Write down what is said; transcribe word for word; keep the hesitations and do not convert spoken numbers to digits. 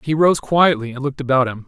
He rose quietly and looked about him.